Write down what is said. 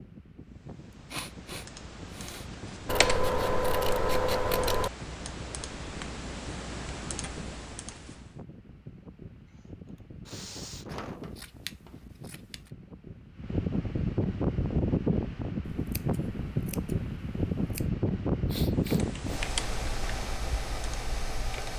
(no speech)